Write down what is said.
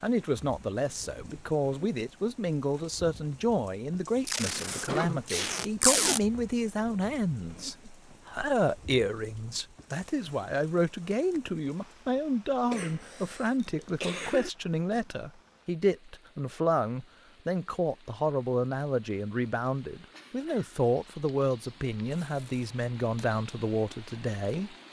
And it was not the less so because with it was mingled a certain joy in the greatness of the calamity. He put them in with his own hands. Her earrings. That is why I wrote again to you, my own darling, a frantic little questioning letter. He dipped and flung, then caught the horrible analogy and rebounded. With no thought for the world's opinion had these men gone down to the water today.